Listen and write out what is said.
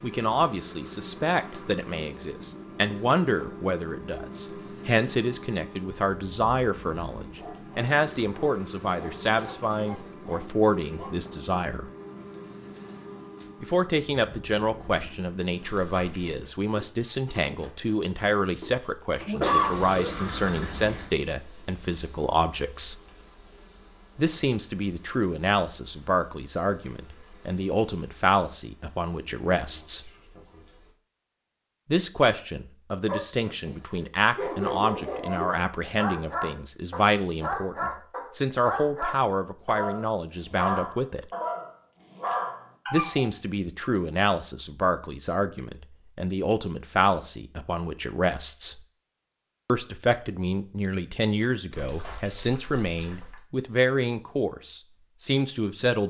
we can obviously suspect that it may exist and wonder whether it does. Hence, it is connected with our desire for knowledge and has the importance of either satisfying or thwarting this desire. Before taking up the general question of the nature of ideas, we must disentangle two entirely separate questions which arise concerning sense data and physical objects. This seems to be the true analysis of Berkeley's argument, and the ultimate fallacy upon which it rests. This question of the distinction between act and object in our apprehending of things is vitally important, since our whole power of acquiring knowledge is bound up with it. This seems to be the true analysis of Berkeley's argument, and the ultimate fallacy upon which it rests. First affected me nearly 10 years ago, has since remained, with varying course, seems to have settled